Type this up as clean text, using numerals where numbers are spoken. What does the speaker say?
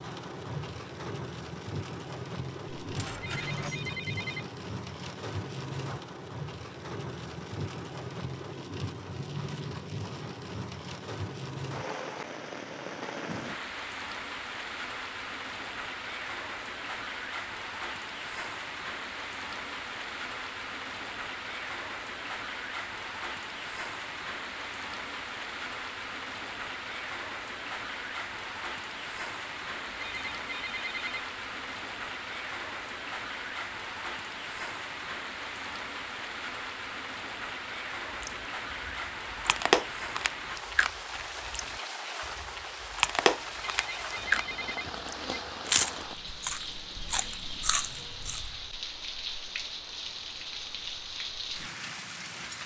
(no speech)